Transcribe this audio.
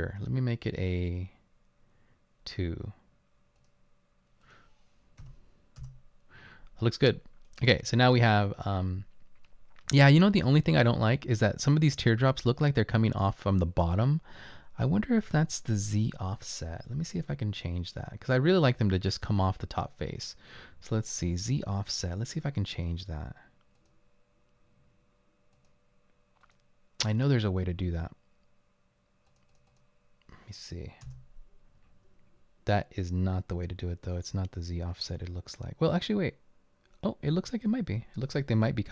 Let me make it a 2. Looks good. Okay, so now we have, yeah, you know, the only thing I don't like is that some of these teardrops look like they're coming off from the bottom. I wonder if that's the Z offset. Let me see if I can change that, because I really like them to just come off the top face. So let's see, Z offset. Let's see if I can change that. I know there's a way to do that. Let me see. That is not the way to do it, though. It's not the Z offset, it looks like. Well, actually, wait. Oh, it looks like it might be. It looks like they might be